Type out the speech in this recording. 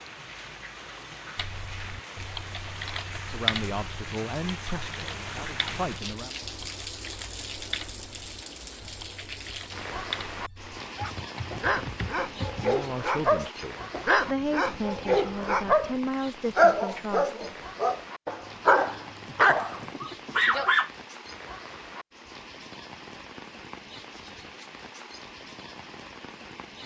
Around the obstacle and presto, that was quite an around. More are children's toys. The Hayes plantation was about 10 miles distant from Charleston.